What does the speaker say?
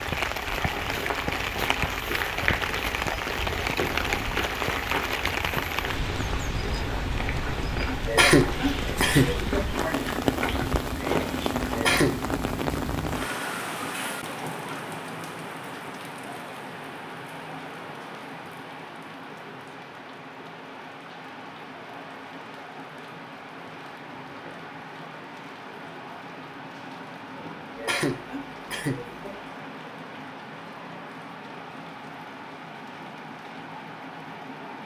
(no speech)